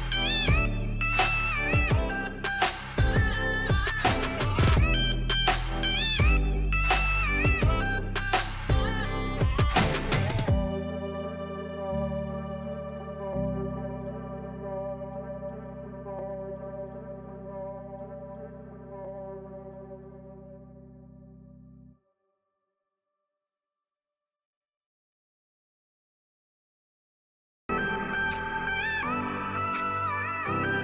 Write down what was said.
(no speech)